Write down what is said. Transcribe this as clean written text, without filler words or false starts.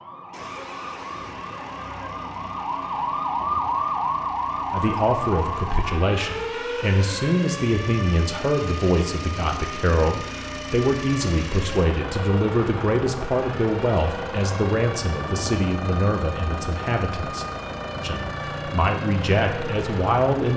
The offer of capitulation, and as soon as the Athenians heard the voice of the Gothic herald, they were easily persuaded to deliver the greatest part of their wealth as the ransom of the city of Minerva and its inhabitants, which might reject as wild and